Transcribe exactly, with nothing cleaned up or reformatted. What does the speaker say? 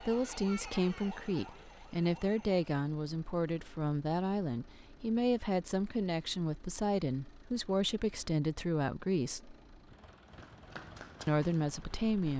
Philistines came from Crete, and if their Dagon was imported from that island, he may have had some connection with Poseidon, whose worship extended throughout Greece, northern Mesopotamia,